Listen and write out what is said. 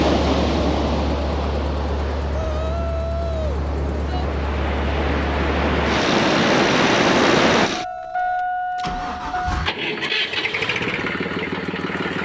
(no speech)